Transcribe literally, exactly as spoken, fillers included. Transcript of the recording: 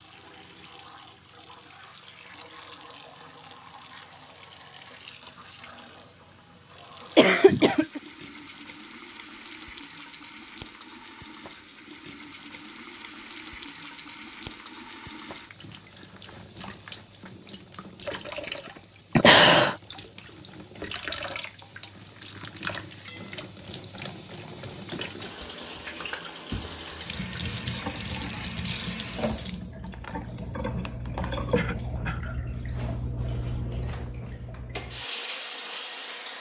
(no speech)